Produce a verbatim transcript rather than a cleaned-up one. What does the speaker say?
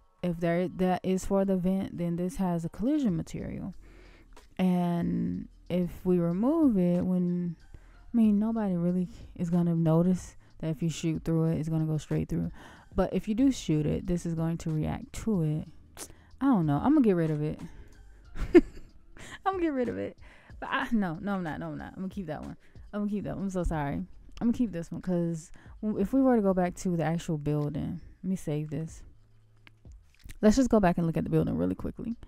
if there that is for the vent, then this has a collision material. And if we remove it, when I mean nobody really is gonna notice that if you shoot through it, it's gonna go straight through. But if you do shoot it, this is going to react to it. I don't know. I'm gonna get rid of it. I'm gonna get rid of it. But I, no, no, I'm not. No, I'm not. I'm gonna keep that one. I'm gonna keep that one. I'm so sorry. I'm gonna keep this one because if we were to go back to the actual building, let me save this. Let's just go back and look at the building really quickly.